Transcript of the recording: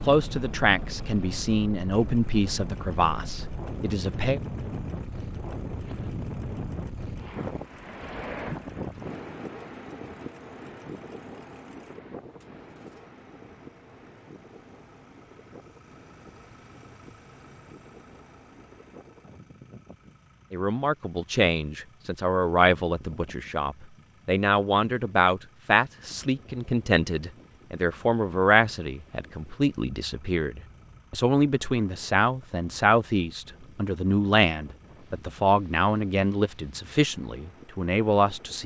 Close to the tracks can be seen an open piece of the crevasse. It is a pale A remarkable change since our arrival at the butcher's shop. They now wandered about, fat, sleek, and contented, and their former voracity had completely disappeared. It's only between the south and southeast, under the new land, that the fog now and again lifted sufficiently to enable us to see